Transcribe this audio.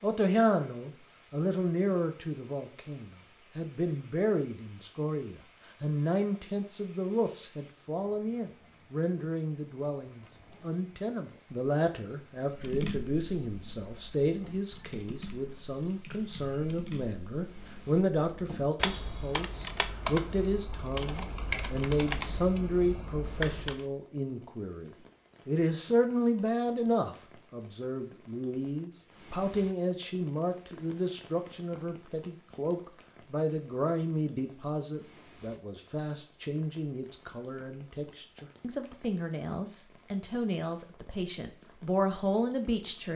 Ottaviano, a little nearer to the volcano, had been buried in scoria, and 9/10 of the roofs had fallen in, rendering the dwellings untenable. The latter, after introducing himself, stated his case with some concern of manner, when the doctor felt his pulse, looked at his tongue, and made sundry professional inquiries. "It is certainly bad enough," observed Louise, pouting as she marked the destruction of her pretty cloak by the grimy deposit that was fast changing its color and texture. Of the fingernails and toenails of the patient bore a hole in a beech tree